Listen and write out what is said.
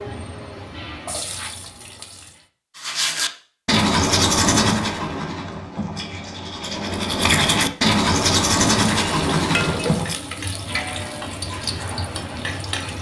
(no speech)